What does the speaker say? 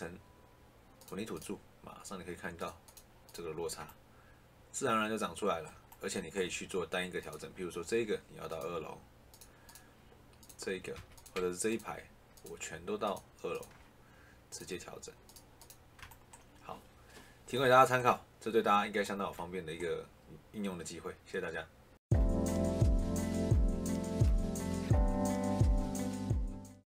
成混凝土柱，马上你可以看到这个落差，自然而然就长出来了。而且你可以去做单一个调整，譬如说这个你要到2楼，这个或者是这一排我全都到2楼，直接调整。好，提供给大家参考，这对大家应该相当有方便的一个应用的机会。谢谢大家。